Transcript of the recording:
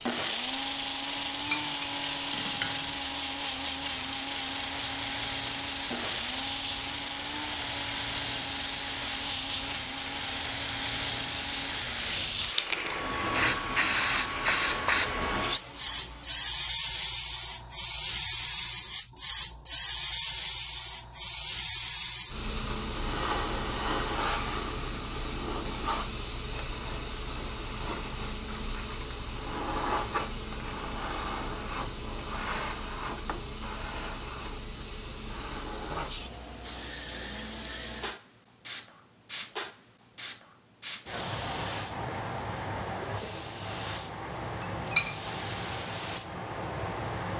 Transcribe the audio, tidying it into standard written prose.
(no speech)